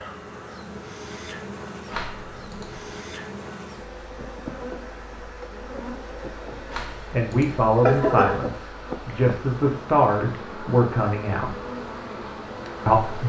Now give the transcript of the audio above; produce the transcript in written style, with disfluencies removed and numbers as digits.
And we followed in silence, just as the stars were coming out.